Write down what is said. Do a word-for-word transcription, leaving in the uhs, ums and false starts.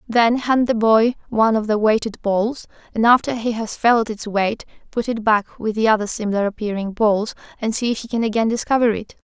Then hand the boy one of the weighted balls, and after he has felt its weight, put it back with the other similar appearing balls and see if he can again discover it.